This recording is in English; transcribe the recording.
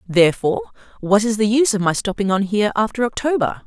Therefore, what is the use of my stopping on here after October?